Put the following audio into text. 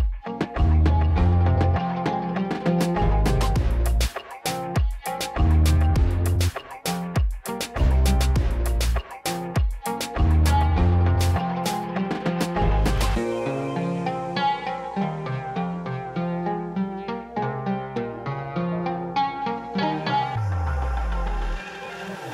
(no speech)